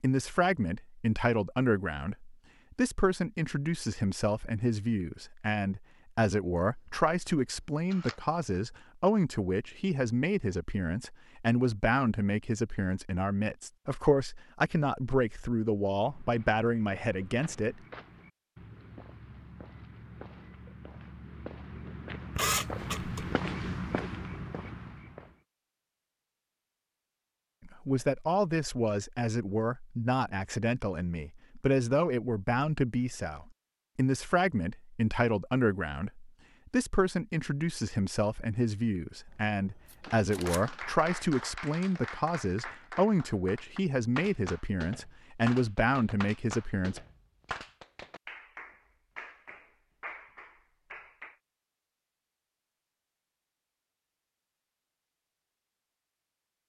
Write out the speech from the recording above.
In this fragment, entitled Underground, this person introduces himself and his views, and, as it were, tries to explain the causes owing to which he has made his appearance and was bound to make his appearance in our midst. Of course, I cannot break through the wall by battering my head against it. Was that all this was, as it were, not accidental in me, but as though it were bound to be so. In this fragment, entitled Underground, this person introduces himself and his views, and, as it were, tries to explain the causes owing to which he has made his appearance and was bound to make his appearance.